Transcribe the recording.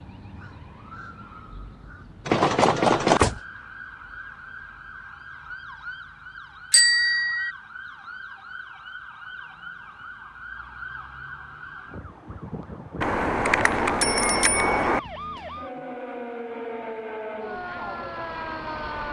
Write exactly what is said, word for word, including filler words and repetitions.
(no speech)